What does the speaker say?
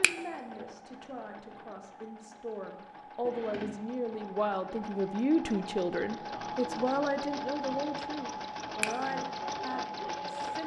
madness to try to cross in storm. Although I was nearly wild thinking of you two children, it's while I didn't know the whole truth, or I